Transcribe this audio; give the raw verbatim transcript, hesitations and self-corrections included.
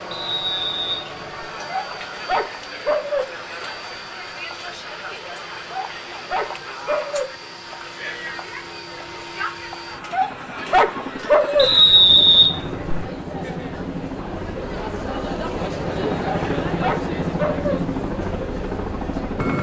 (no speech)